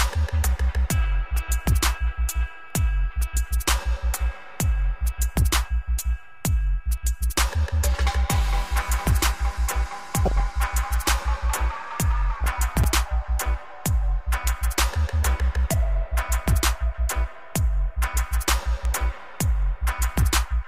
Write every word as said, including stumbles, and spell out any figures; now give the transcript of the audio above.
(no speech)